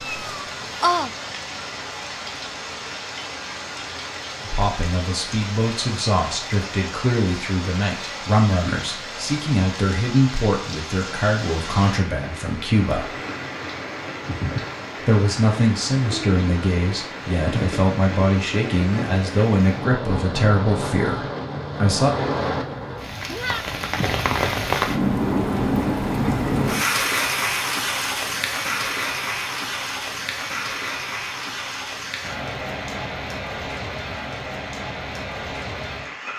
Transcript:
Popping of the speedboat's exhaust drifted clearly through the night. Rum runners seeking out their hidden port with their cargo of contraband from Cuba. There was nothing sinister in the gaze, yet I felt my body shaking as though in the grip of a terrible fear. I saw...